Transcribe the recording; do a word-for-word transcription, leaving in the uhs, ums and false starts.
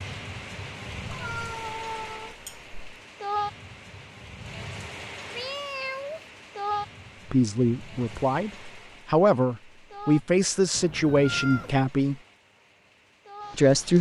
Peaslee replied. However, we face this situation, Cappy, just to